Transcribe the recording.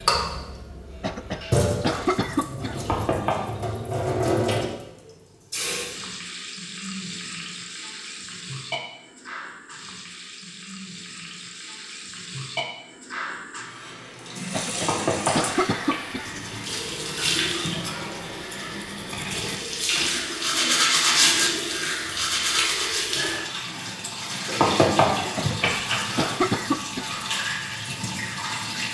(no speech)